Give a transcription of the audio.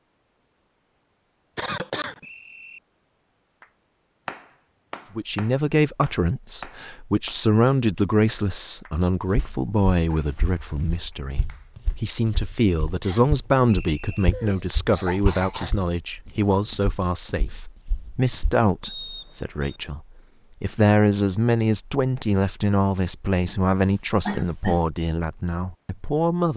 which she never gave utterance, which surrounded the graceless and ungrateful boy with a dreadful mystery. He seemed to feel that as long as Bounderby could make no discovery without his knowledge, he was so far safe. "Miss Stoute," said Rachel, "if there is as many as 20 left in all this place who have any trust in the poor dear lad now, my poor mother